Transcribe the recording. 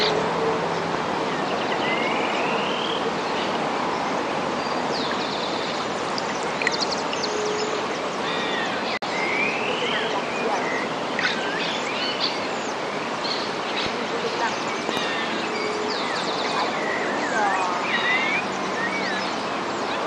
(no speech)